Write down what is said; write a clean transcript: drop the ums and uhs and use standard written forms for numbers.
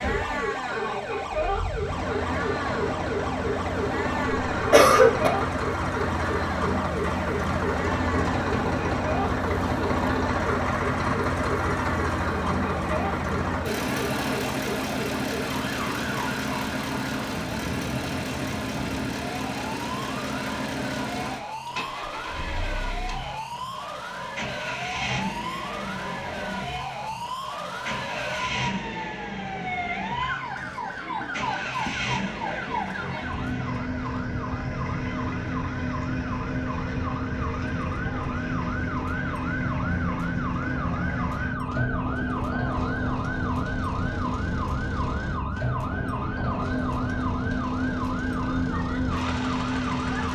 (no speech)